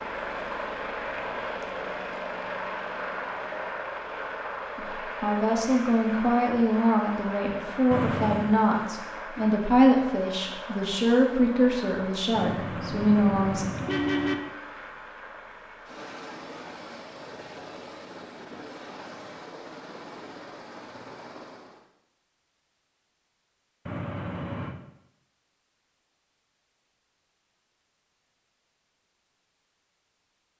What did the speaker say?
Our vessel going quietly along at the rate of 4 or 5 knots, and the pilot fish, the sure precursor of the shark, swimming alongside.